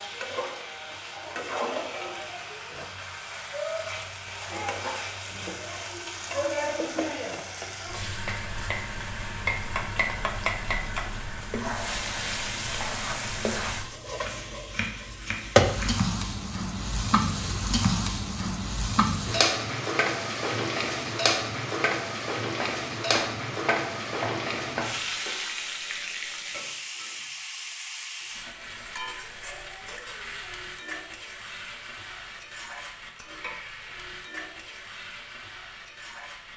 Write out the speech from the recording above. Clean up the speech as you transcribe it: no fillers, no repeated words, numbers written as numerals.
(no speech)